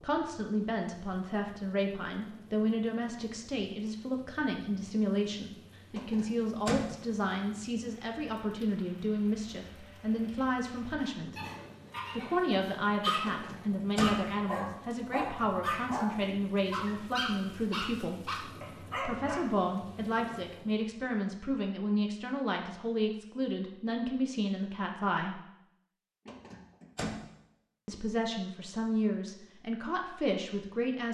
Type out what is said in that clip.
Constantly bent upon theft and rapine, though in a domestic state, it is full of cunning and dissimulation. It conceals all its designs, seizes every opportunity of doing mischief, and then flies from punishment. The cornea of the eye of the cat, and of many other animals, has a great power of concentrating the rays and reflecting them through the pupil. Professor Vaughan, at Leipzig, made experiments proving that when the external light is wholly excluded, none can be seen in the cat's eye. His possession for some years, and caught fish with great